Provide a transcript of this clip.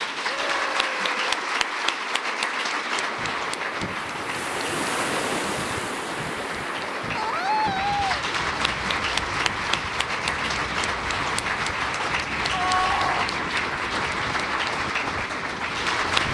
(no speech)